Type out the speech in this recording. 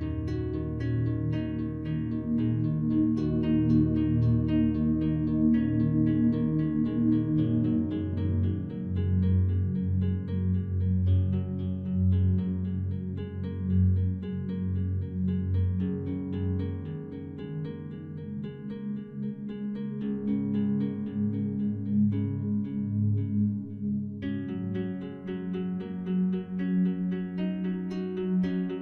(no speech)